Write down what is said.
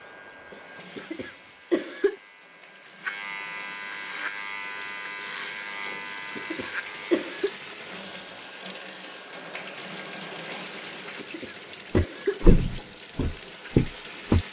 (no speech)